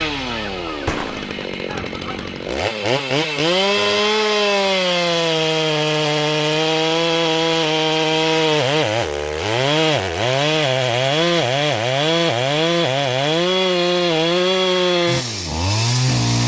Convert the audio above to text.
(no speech)